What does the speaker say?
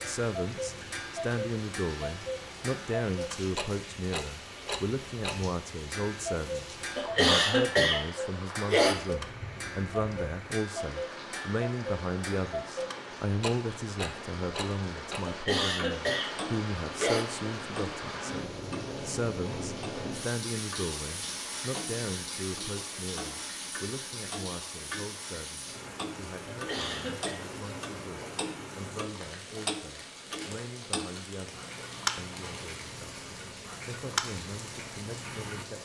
Servants, standing in the doorway, not daring to approach nearer, were looking at Moate's old servant, who had heard the noise from his master's room, and run there also, remaining behind the others. I am all that is left to her belonging to my poor woman, whom you have so soon forgotten, said. Servants, standing in the doorway, not daring to approach nearer, were looking at Moate's old servant, who had heard the noise from his master's room, and run there also, remaining behind the others. Magnifique